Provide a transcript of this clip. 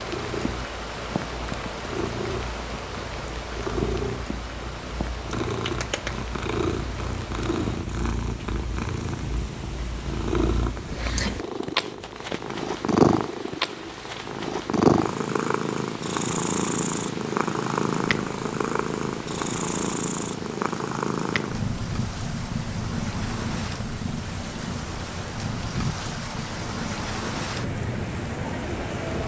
(no speech)